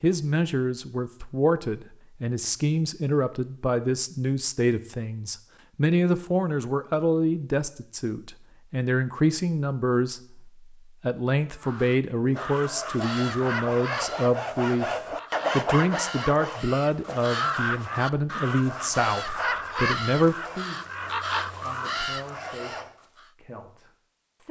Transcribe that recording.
His measures were thwarted and his schemes interrupted by this new state of things. Many of the foreigners were utterly destitute, and their increasing numbers at length forbade a recourse to the usual modes of relief. It drinks the dark blood of the inhabitant of the South, but it never feeds on the pale-faced Celt.